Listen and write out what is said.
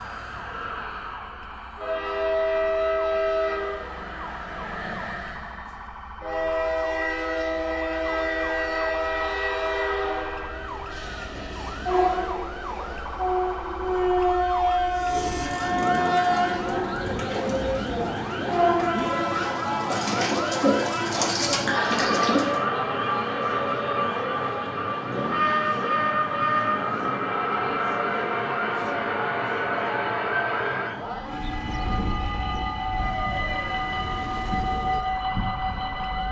(no speech)